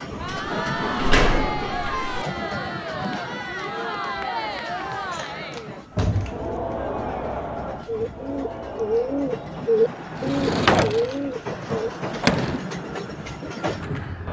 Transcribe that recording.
(no speech)